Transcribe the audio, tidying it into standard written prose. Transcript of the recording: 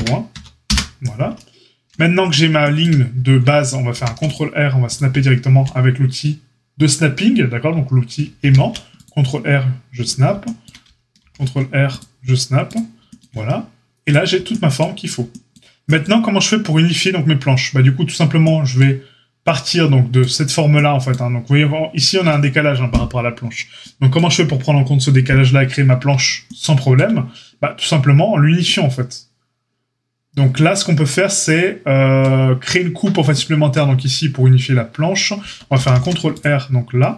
loin. Voilà. Maintenant que j'ai ma ligne de base, on va faire un CTRL-R, on va snapper directement avec l'outil de snapping, d'accord? Donc l'outil aimant. CTRL-R, je snap. CTRL-R, je snap. Voilà. Et là, j'ai toute ma forme qu'il faut. Maintenant, comment je fais pour unifier donc mes planches? Bah, du coup, tout simplement, je vais partir donc de cette forme-là, en fait. Hein. Donc, vous voyez, ici, on a un décalage hein, par rapport à la planche. Donc, comment je fais pour prendre en compte ce décalage-là et créer ma planche sans problème? Bah, tout simplement en l'unifiant, en fait. Donc là, ce qu'on peut faire, c'est créer une coupe en fait supplémentaire. Donc ici, pour unifier la planche, on va faire un CTRL-R, donc là.